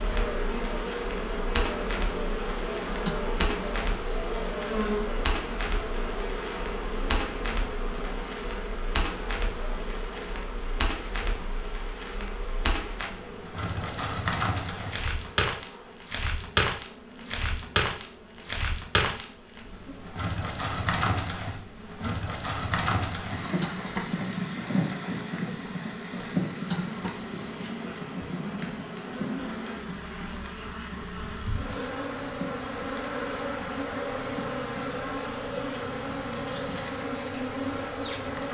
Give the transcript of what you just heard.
(no speech)